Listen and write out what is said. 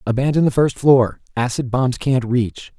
Abandon the first floor. Acid bombs can't reach.